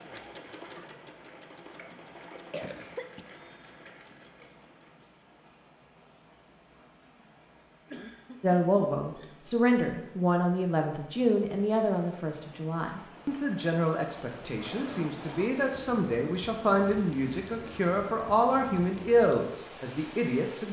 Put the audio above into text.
Del Uovo surrendered, one on the 11th of June and the other on the 1st of July. The general expectation seems to be that someday we shall find in music a cure for all our human ills, as the idiots